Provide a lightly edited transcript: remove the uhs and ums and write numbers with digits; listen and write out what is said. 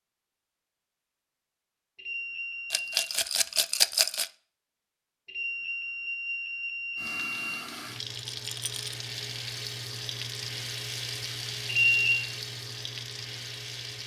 (no speech)